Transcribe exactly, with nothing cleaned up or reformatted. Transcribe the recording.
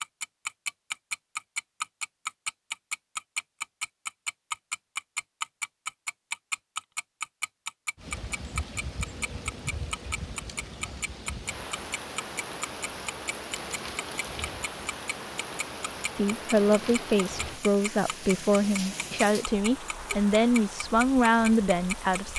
Her lovely face rose up before him, shouted to me, and then we swung round the bend out of sight.